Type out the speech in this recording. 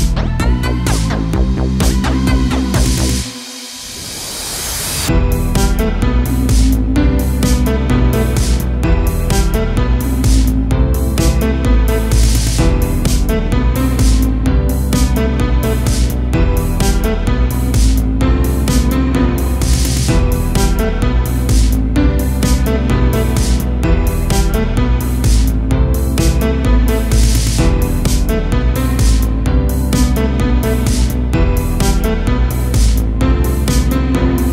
(no speech)